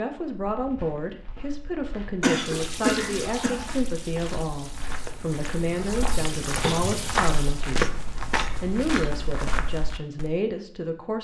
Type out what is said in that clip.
Jeff was brought on board, his pitiful condition excited the active sympathy of all, from the commanders down to the smallest parliamentary, and numerous were the suggestions made as to the course